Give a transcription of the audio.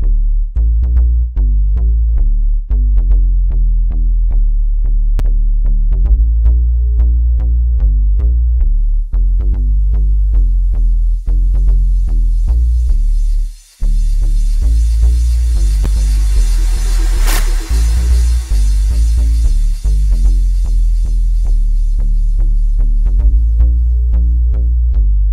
(no speech)